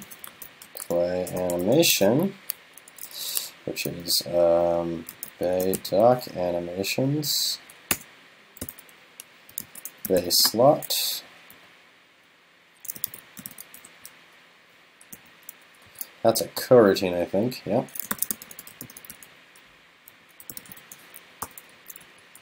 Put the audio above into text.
play animation, which is bay.doc animations, bay slot. That's a coroutine, I think. Yep.